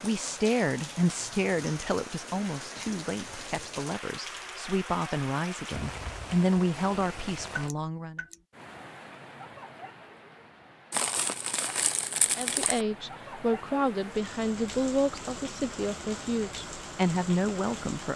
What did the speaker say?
We stared and stared until it was almost too late to catch the levers, sweep off and rise again, and then we held our peace for the long run. Every age were crowded behind the bulwarks of the city of refuge, and have no welcome for